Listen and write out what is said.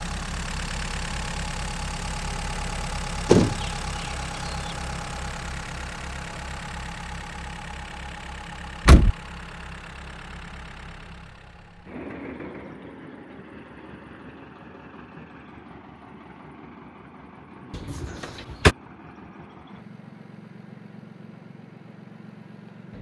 (no speech)